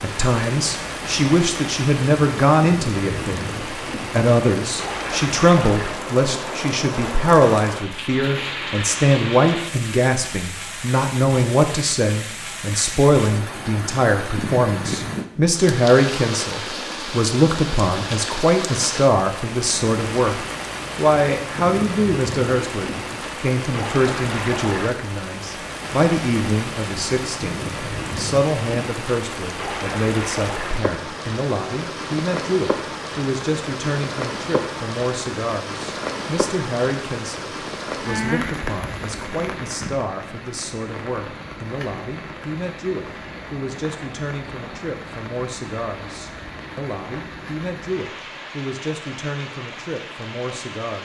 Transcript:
At times, she wished that she had never gone into the affair. At others, she trembled lest she should be paralyzed with fear and stand white and gasping, not knowing what to say and spoiling the entire performance. Mr. Harry Kinsell was looked upon as quite a star for this sort of work. "Why, how do you do, Mr. Hurstwood?" came from the first individual recognized. By the evening of the 16th, the subtle hand of Hurstwood had made itself apparent. In the lobby, he met Jewett, who was just returning from a trip for more cigars. Mr. Harry Kinsell was looked upon as quite a star for this sort of work. In the lobby, he met Jewett, who was just returning from a trip for more cigars. In the lobby, he met Jewett, who was just returning from a trip for more cigars.